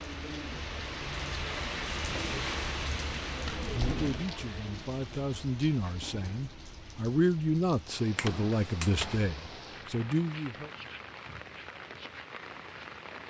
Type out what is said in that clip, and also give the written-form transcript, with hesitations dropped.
Another teacher than 5,000 dinars, saying, I reared you not save for the like of this day, so do ye help me.